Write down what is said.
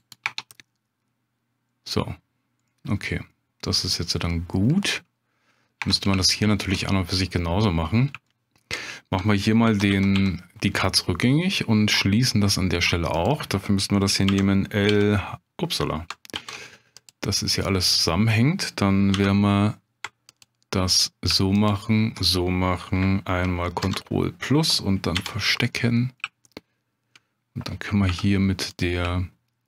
So, okay, das ist jetzt dann gut. Müsste man das hier natürlich an und für sich genauso machen. Machen wir hier mal die Cuts rückgängig und schließen das an der Stelle auch. Dafür müssten wir das hier nehmen, upsala. Das ist ja alles zusammenhängt. Dann werden wir das so machen, einmal Ctrl plus und dann verstecken. Und dann können wir hier mit der